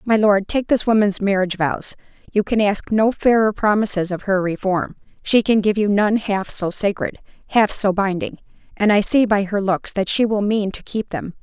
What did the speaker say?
My lord, take this woman's marriage vows. You can ask no fairer promises of her reform. She can give you none half so sacred, half so binding, and I see by her looks that she will mean to keep them.